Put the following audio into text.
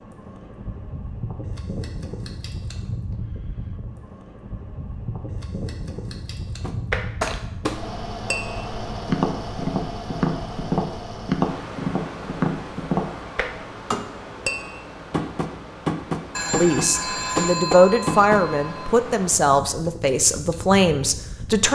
And the devoted firemen put themselves in the face of the flames, determined